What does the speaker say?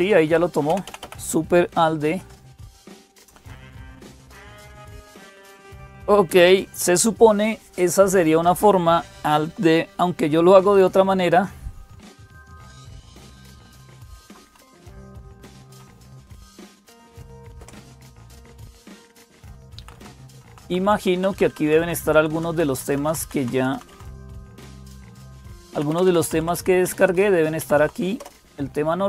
Y ahí ya lo tomó Super Alde. Ok, se supone esa sería una forma Alde, aunque yo lo hago de otra manera. Imagino que aquí deben estar algunos de los temas que descargué deben estar aquí. El tema normal.